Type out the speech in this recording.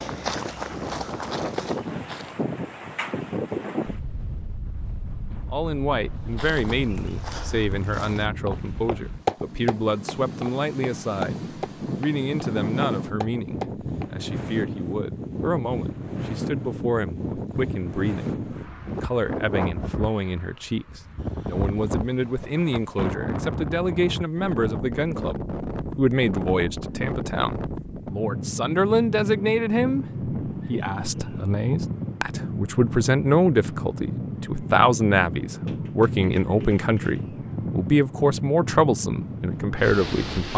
All in white, and very maidenly, save in her unnatural composure, but Peter Blood swept them lightly aside, reading into them none of her meaning, as she feared he would. For a moment she stood before him with quickened breathing, the color ebbing and flowing in her cheeks. No one was admitted within the enclosure except a delegation of members of the gun club, who had made the voyage to Tampa Town. Lord Sunderland designated him? He asked, amazed. That which would present no difficulty to 1,000 navvies working in open country will be of course more troublesome in a comparatively confined